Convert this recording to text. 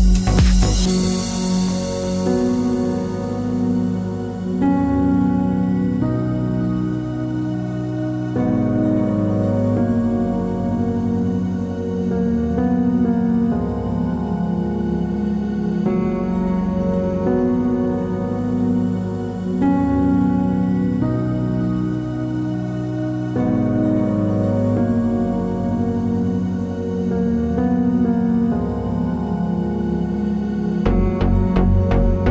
(no speech)